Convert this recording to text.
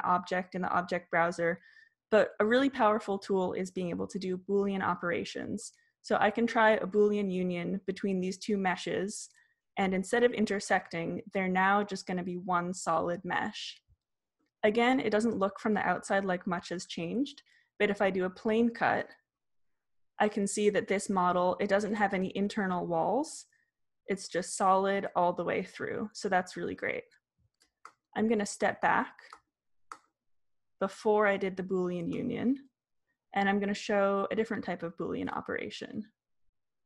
object in the object browser. But a really powerful tool is being able to do Boolean operations. So I can try a Boolean union between these two meshes, and instead of intersecting, they're now just going to be one solid mesh. Again, it doesn't look from the outside like much has changed, but if I do a plane cut, I can see that this model, it doesn't have any internal walls. It's just solid all the way through. So that's really great. I'm going to step back before I did the Boolean union, and I'm going to show a different type of Boolean operation.